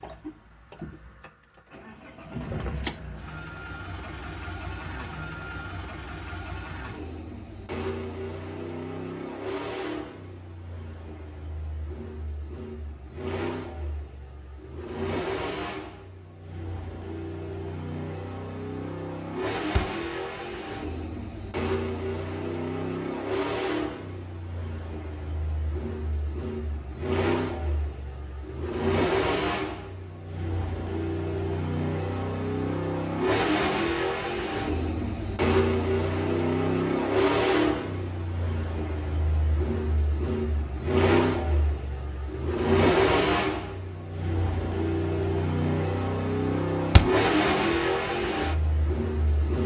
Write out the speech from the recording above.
(no speech)